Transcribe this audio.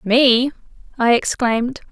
"Me?" I exclaimed.